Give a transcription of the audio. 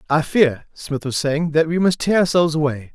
"I fear," Smith was saying, "that we must tear ourselves away.